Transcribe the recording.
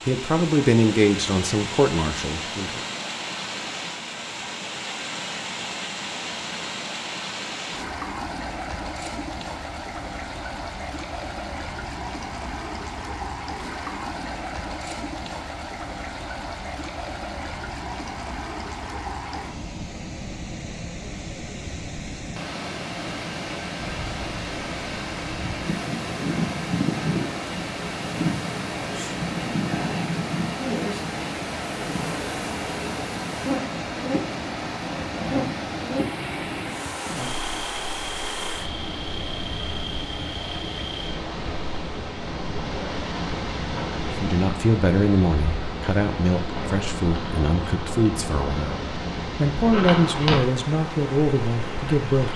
He had probably been engaged on some court-martial. Do not feel better in the morning. Cut out milk, fresh fruit, and uncooked foods for a while. And Paul Laddin's war is not yet over to give birth